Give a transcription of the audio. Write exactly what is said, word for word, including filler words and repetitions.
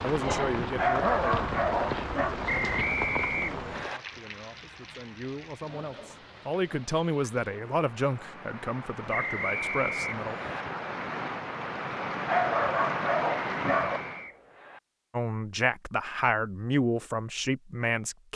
I wasn't sure you were getting it all. In your office would send you or someone else. All he could tell me was that a lot of junk had come for the doctor by express, and that all... On Jack, the hired mule from Sheepman's